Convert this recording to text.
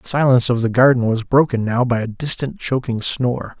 Silence of the garden was broken now by a distant choking snore.